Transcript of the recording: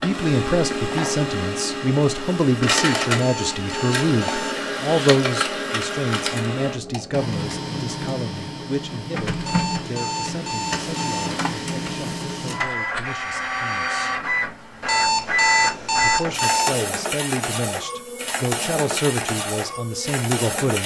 Deeply impressed with these sentiments, we most humbly beseech your majesty to remove all those restraints on your majesty's governors of this colony which inhibit their assenting to such laws as shall so very pernicious commerce. The proportion of slaves steadily diminished, though chattel servitude was on the same legal footing